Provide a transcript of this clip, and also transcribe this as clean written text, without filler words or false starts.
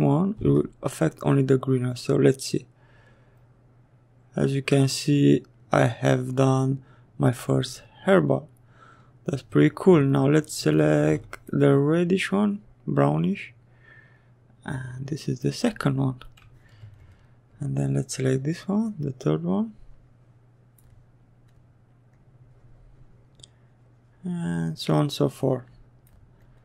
one, it will affect only the greener. So let's see. As you can see, I have done my first hairball. That's pretty cool. Now let's select the reddish one, brownish, and this is the second one. And then let's select this one, the third one, and so on and so forth.